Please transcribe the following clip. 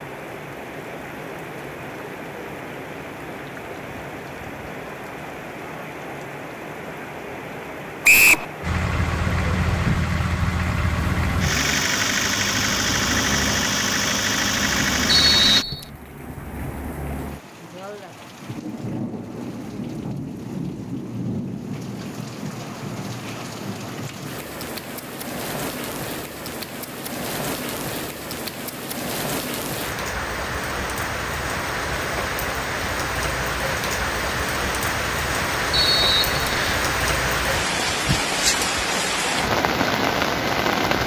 (no speech)